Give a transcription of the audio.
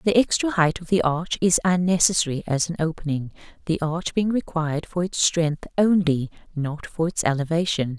The extra height of the arch is unnecessary as an opening, the arch being required for its strength only, not for its elevation.